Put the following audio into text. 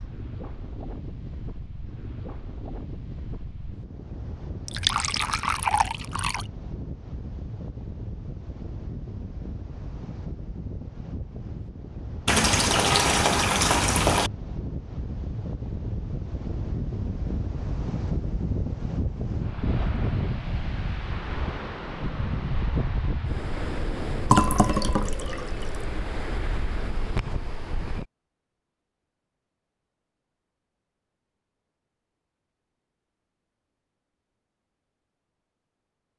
(no speech)